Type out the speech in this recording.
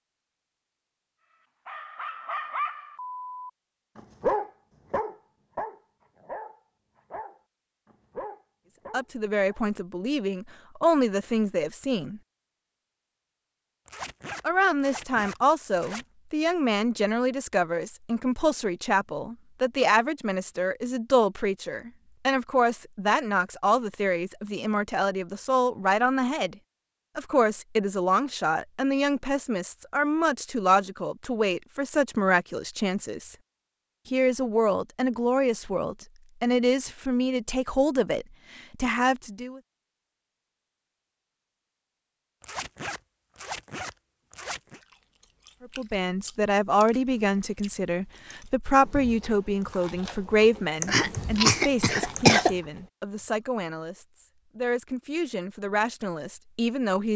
Up to the very point of believing only the things they have seen. Around this time also, the young man generally discovers, in compulsory chapel, that the average minister is a dull preacher, and of course that knocks all the theories of the immortality of the soul right on the head. Of course it is a long shot, and the young pessimists are much too logical to wait for such miraculous chances. Here is a world, and a glorious world, and it is for me to take hold of it, to have to do with purple bands that I have already begun to consider the proper utopian clothing for grave men, and whose face is clean-shaven. Of the psychoanalysts, there is confusion for the rationalist, even though he